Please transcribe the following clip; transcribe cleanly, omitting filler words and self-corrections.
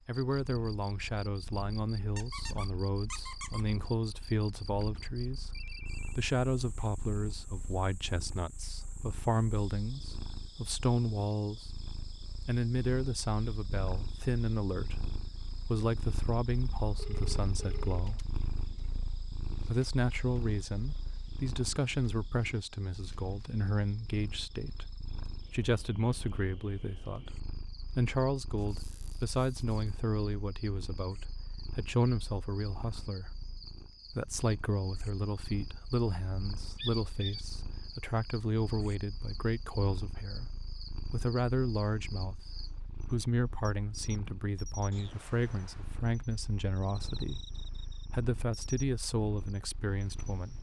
Everywhere there were long shadows lying on the hills, on the roads, on the enclosed fields of olive trees, the shadows of poplars, of wide chestnuts, of farm buildings, of stone walls, and in midair the sound of a bell, thin and alert, was like the throbbing pulse of the sunset glow. For this natural reason, these discussions were precious to Mrs. Gold in her engaged state. She jested most agreeably, they thought, and Charles Gold, besides knowing thoroughly what he was about, had shown himself a real hustler. That slight girl with her little feet, little hands, little face, attractively overweighted by great coils of hair, with a rather large mouth, whose mere parting seemed to breathe upon you the fragrance of frankness and generosity, had the fastidious soul of an experienced woman.